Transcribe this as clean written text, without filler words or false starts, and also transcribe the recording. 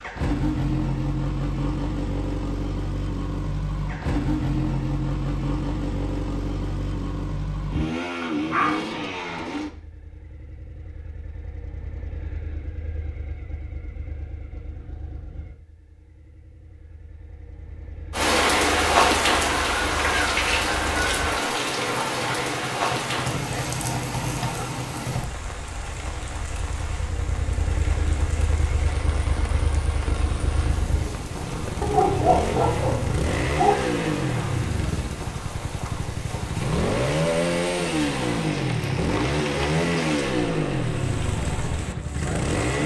(no speech)